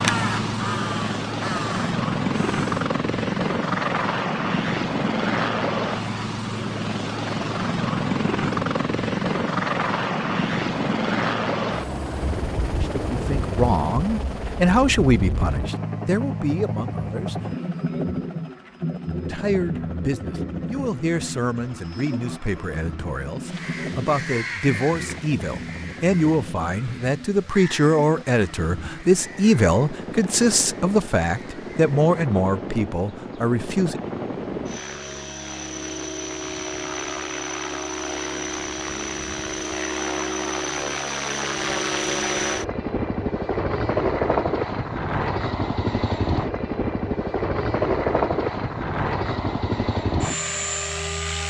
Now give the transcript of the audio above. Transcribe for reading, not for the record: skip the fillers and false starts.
Wrong, and how shall we be punished? There will be, among others, tired business. You will hear sermons and read newspaper editorials about the divorce evil, and you will find that to the preacher or editor, this evil consists of the fact that more and more people are refusing.